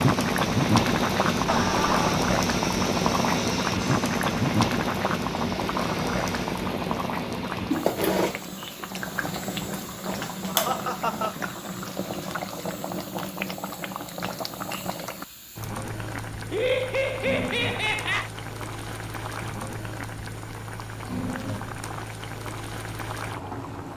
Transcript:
(no speech)